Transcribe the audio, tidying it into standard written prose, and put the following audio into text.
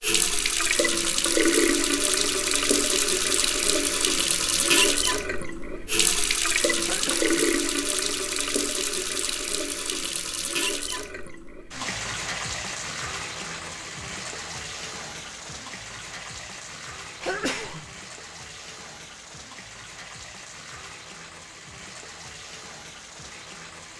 (no speech)